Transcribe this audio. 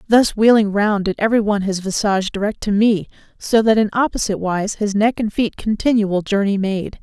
thus wheeling round did every one his visage direct to me, so that in opposite wise his neck and feet continual journey made.